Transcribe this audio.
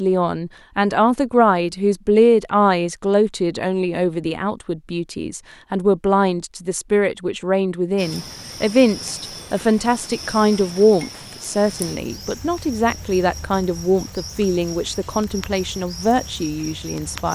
Leon, and Arthur Gride, whose bleared eyes gloated only over the outward beauties, and were blind to the spirit which reigned within, evinced a fantastic kind of warmth, certainly, but not exactly that kind of warmth of feeling which the contemplation of virtue usually inspires.